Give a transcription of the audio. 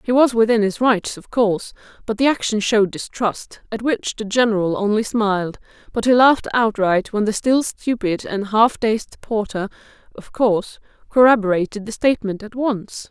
He was within his rights, of course, but the action showed distrust, at which the general only smiled, but he laughed outright when the still stupid and half-dazed porter, of course, corroborated the statement at once.